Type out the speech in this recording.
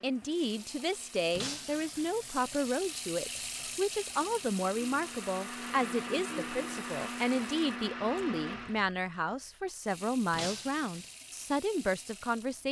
Indeed, to this day, there is no proper road to it, which is all the more remarkable, as it is the principal, and indeed the only, manor house for several miles round. Sudden burst of conversation